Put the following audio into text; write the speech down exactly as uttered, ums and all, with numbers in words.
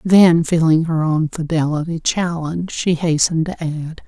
Then, feeling her own fidelity challenged, she hastened to add,